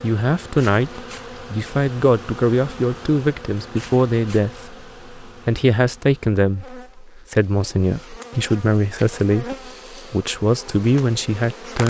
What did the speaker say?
You have tonight defied God to carry off your 2 victims before their death, and he has taken them, said Monseigneur. He should marry Cecily, which was to be when she had turned